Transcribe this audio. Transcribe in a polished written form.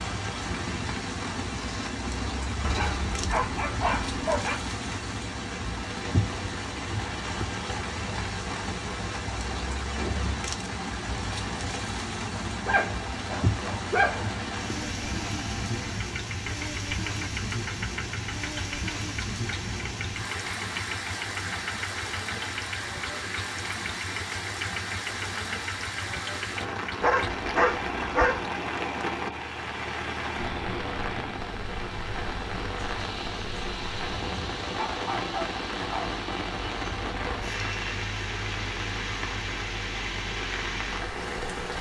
(no speech)